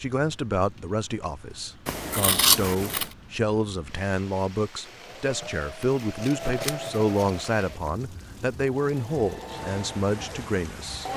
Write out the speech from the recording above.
She glanced about the rusty office. Gaunt stove, shelves of tan law books, desk chair filled with newspapers so long sat upon that they were in holes and smudged to grayness.